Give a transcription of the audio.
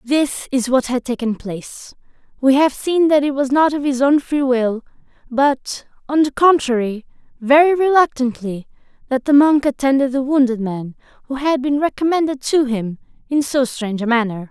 This is what had taken place. We have seen that it was not of his own free will, but, on the contrary, very reluctantly, that the monk attended the wounded man, who had been recommended to him in so strange a manner.